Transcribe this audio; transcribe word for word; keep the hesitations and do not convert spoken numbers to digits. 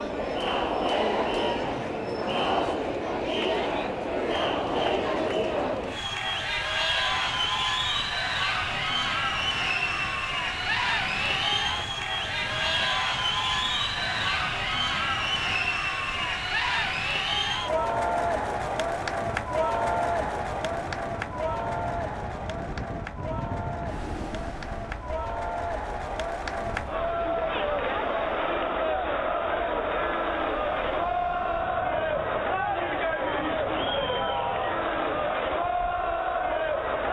(no speech)